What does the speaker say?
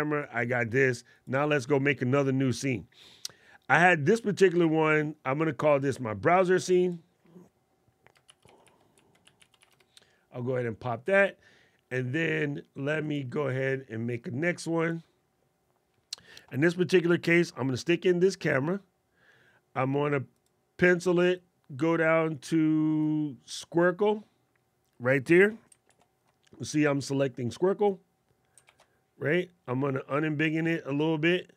camera. I got this. Now let's go make another new scene. I had this particular one. I'm going to call this my browser scene. I'll go ahead and pop that. And then let me go ahead and make a next one. In this particular case, I'm going to stick in this camera. I'm going to pencil it, go down to Squircle right there. See, I'm selecting Squircle, right? I'm going to unembiggen it a little bit.